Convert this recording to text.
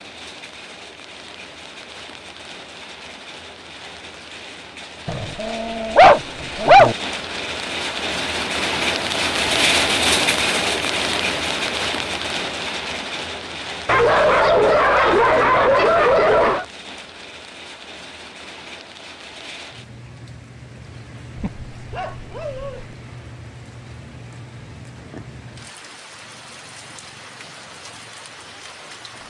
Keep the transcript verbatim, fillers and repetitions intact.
(no speech)